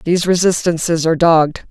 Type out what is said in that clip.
These resistances are dogged.